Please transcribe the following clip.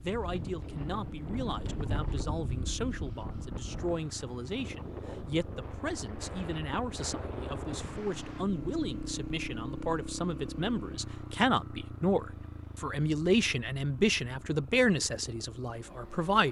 Their ideal cannot be realized without dissolving social bonds and destroying civilization, yet the presence, even in our society, of this forced, unwilling submission on the part of some of its members cannot be ignored. For emulation and ambition after the bare necessities of life are provided.